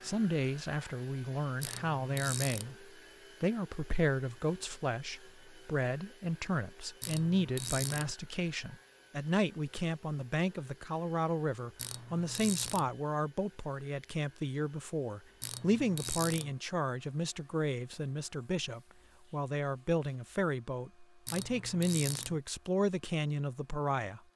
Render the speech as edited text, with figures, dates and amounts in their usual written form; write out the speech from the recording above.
Some days after we learn how they are made, they are prepared of goat's flesh, bread, and turnips, and kneaded by mastication. At night we camp on the bank of the Colorado River on the same spot where our boat party had camped the year before, leaving the party in charge of Mr. Graves and Mr. Bishop while they are building a ferry boat. I take some Indians to explore the canyon of the Paria.